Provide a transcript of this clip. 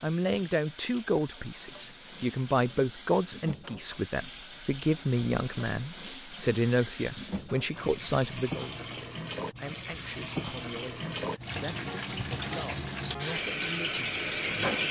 I'm laying down 2 gold pieces. You can buy both gods and geese with them." "Forgive me, young man," said OEnothea, when she caught sight of the gold. "I am anxious upon your account. That which you have lost is not what you live for.